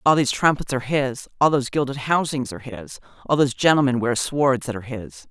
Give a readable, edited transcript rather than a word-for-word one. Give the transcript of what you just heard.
All these trumpets are his. All those gilded housings are his. All those gentlemen wear swords that are his.